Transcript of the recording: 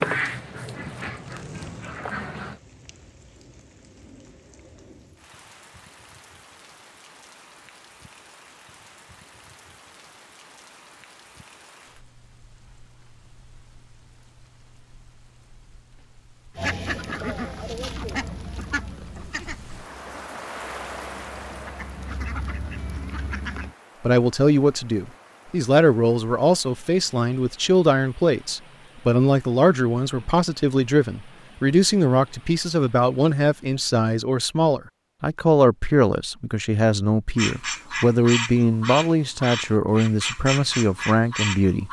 But I will tell you what to do. These ladder rolls were also face-lined with chilled iron plates, but unlike the larger ones, were positively driven, reducing the rock to pieces of about 1/2 inch size or smaller. I call her peerless because she has no peer, whether it be in bodily stature or in the supremacy of rank and beauty.